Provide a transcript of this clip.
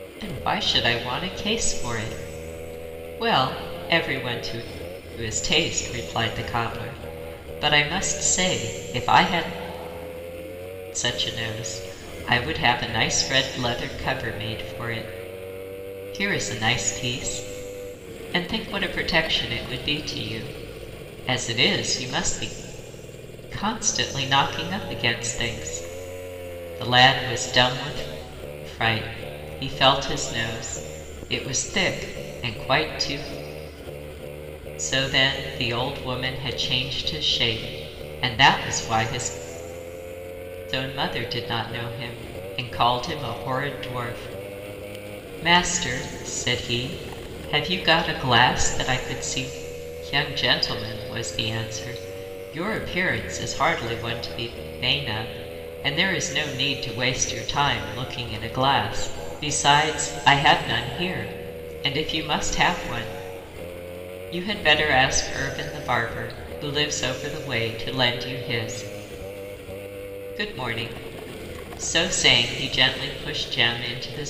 And why should I want a case for it? Well, everyone to his taste, replied the cobbler. But I must say, if I had such a nose, I would have a nice red leather cover made for it. Here is a nice piece, and think what a protection it would be to you. As it is, you must be constantly knocking up against things. The lad was dumb with fright. He felt his nose. It was thick and quite too. So then the old woman had changed his shape, and that was why his own mother did not know him, and called him a horrid dwarf. Master, said he, have you got a glass that I could see? Young gentleman, was the answer, your appearance is hardly one to be vain of, and there is no need to waste your time looking in a glass. Besides, I have none here, and if you must have one, you had better ask Irvin the barber, who lives over the way, to lend you his. Good morning. So saying, he gently pushed Jem into the